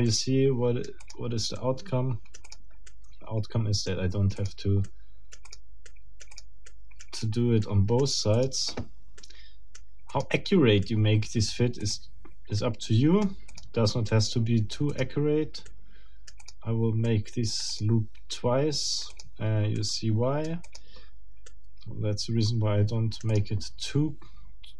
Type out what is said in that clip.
You see what is the outcome? The outcome is that I don't have to do it on both sides. How accurate you make this fit is up to you. It does not have to be too accurate. I will make this loop twice. You see why. That's the reason why I don't make it too